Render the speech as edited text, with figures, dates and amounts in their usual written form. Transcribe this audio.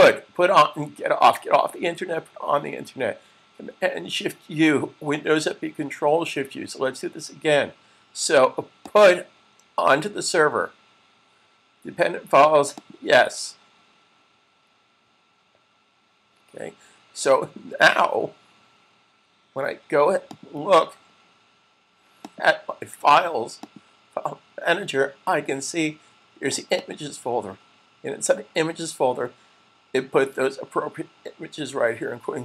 Put on, get off the internet, put on the internet. And Shift U, Windows FB Control, Shift U. So let's do this again. So put onto the server. Dependent files, yes. Okay, so now when I go and look at my files, File Manager, I can see here's the images folder. And inside the images folder, it put those appropriate images right here, including